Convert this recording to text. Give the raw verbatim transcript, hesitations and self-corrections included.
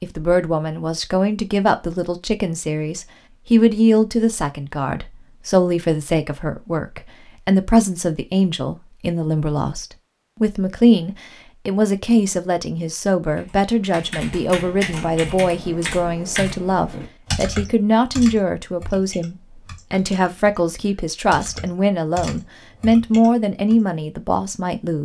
If the bird woman was going to give up the little chicken series, he would yield to the second card, solely for the sake of her work, and the presence of the angel in the Limberlost. With McLean, it was a case of letting his sober, better judgment be overridden by the boy he was growing so to love that he could not endure to oppose him. And to have Freckles keep his trust and win alone meant more than any money the boss might lose.